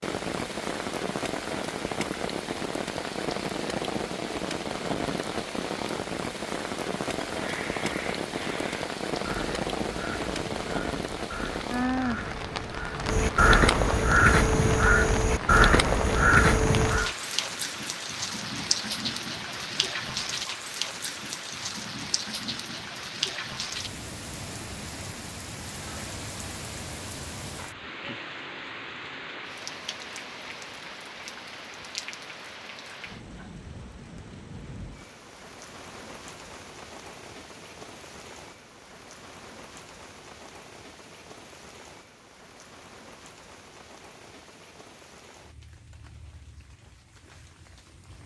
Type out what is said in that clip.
(no speech)